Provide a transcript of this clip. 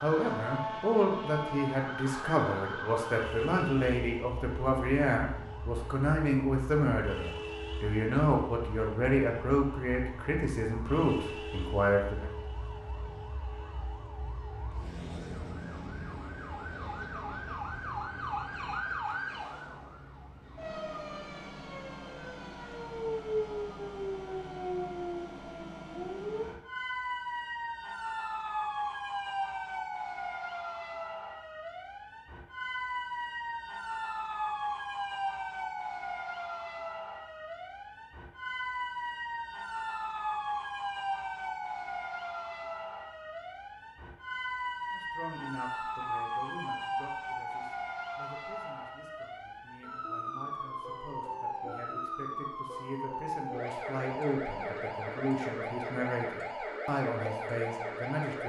However, all that he had discovered was that the landlady of the Poivriere was conniving with the murderer. "Do you know what your very appropriate criticism proves?" inquired the man. Strong enough to break a woman's doctrines, but the prisoner's discontent meant one might have supposed that he had expected to see the prison doors fly open at the conclusion of his narrative. Eye on his face, the magistrate